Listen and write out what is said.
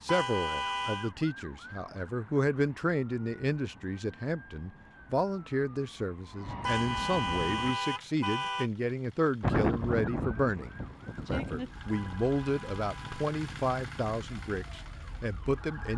Several of the teachers, however, who had been trained in the industries at Hampton, volunteered their services, and in some way we succeeded in getting a third kiln ready for burning. We molded about 25,000 bricks and put them in